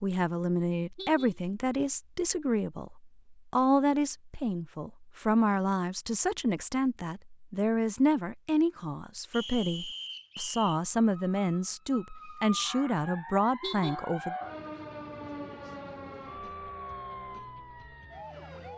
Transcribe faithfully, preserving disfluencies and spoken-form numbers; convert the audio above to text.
We have eliminated everything that is disagreeable, all that is painful, from our lives to such an extent that there is never any cause for pity. Saw some of the men stoop and shoot out a broad plank over